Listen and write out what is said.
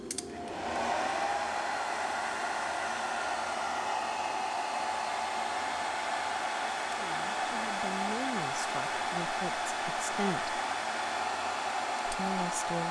With its extent. Still